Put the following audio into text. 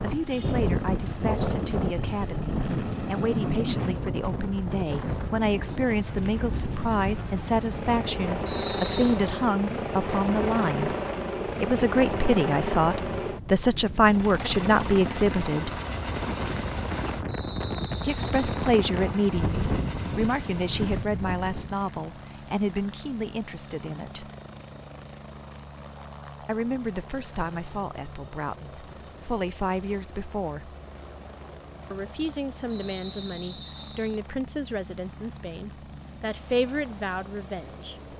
A few days later I dispatched him to the academy, and waited patiently for the opening day, when I experienced the mingled surprise and satisfaction of seeing it hung upon the line. It was a great pity, I thought, that such a fine work should not be exhibited. He expressed pleasure at meeting me, remarking that she had read my last novel and had been keenly interested in it. I remembered the first time I saw Ethel Broughton, fully 5 years before. For refusing some demands of money during the prince's residence in Spain, that favorite vowed revenge.